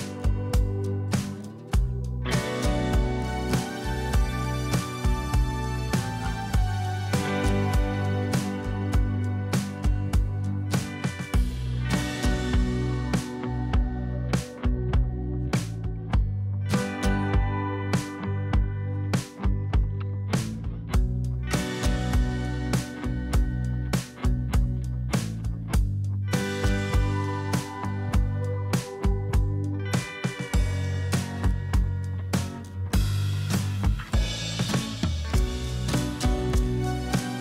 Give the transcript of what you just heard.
(no speech)